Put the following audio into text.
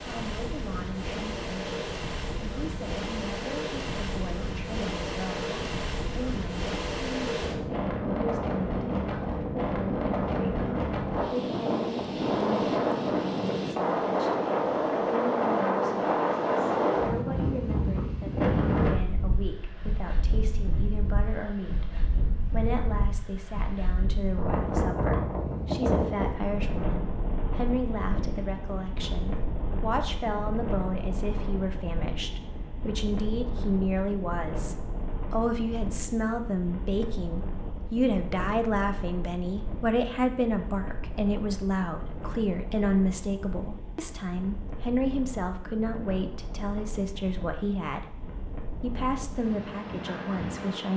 and made the line in 2020. And he said he never took away the training as well. Nobody remembered that they had been a week without tasting either butter or meat. When at last they sat down to the royal supper. She's a fat Irishwoman. Henry laughed at the recollection. Watch fell on the bone as if he were famished, which indeed he nearly was. Oh, if you had smelled them baking, you'd have died laughing, Benny. But it had been a bark, and it was loud, clear, and unmistakable. This time, Henry himself could not wait to tell his sisters what he had. He passed them the package at once, which I